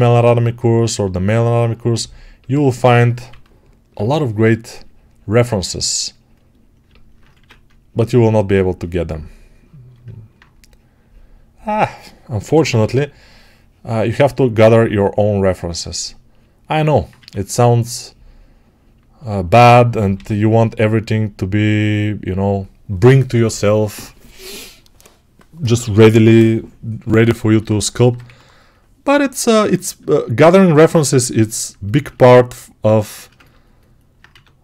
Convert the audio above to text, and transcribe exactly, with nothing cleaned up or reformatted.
female anatomy course or the male anatomy course, you will find a lot of great references, but you will not be able to get them. Ah, unfortunately, uh, you have to gather your own references. I know, it sounds uh, bad, and you want everything to be, you know, bring to yourself, just readily ready for you to sculpt. But it's uh, it's uh, gathering references. It's big part of